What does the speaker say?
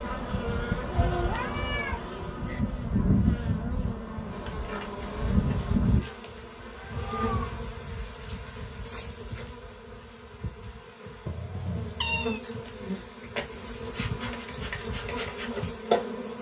(no speech)